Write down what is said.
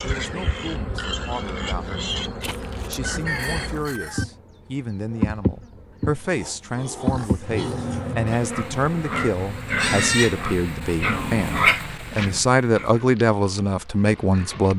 No coolness was common about her. She seemed more furious, even than the animal. Her face transformed with hate, and as determined to kill as he had appeared to be. And the sight of that ugly devil is enough to make one's blood